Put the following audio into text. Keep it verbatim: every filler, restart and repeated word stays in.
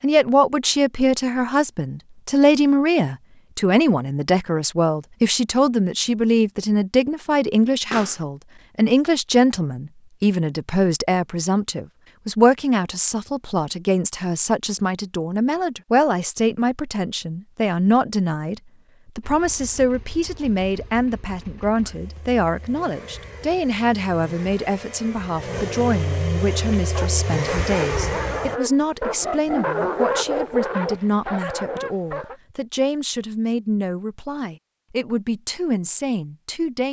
And yet what would she appear to her husband, to Lady Maria, to anyone in the decorous world, if she told them that she believed that in a dignified English household an English gentleman, even a deposed heir presumptive, was working out a subtle plot against her such as might adorn a melodrama? Well, I state my pretension. They are not denied. The promises so repeatedly made and the patent granted, they are acknowledged. Dane had, however, made efforts in behalf of the drawing room in which her mistress spent her days. It was not explainable that what she had written did not matter at all, that James should have made no reply. It would be too insane, too dangerous.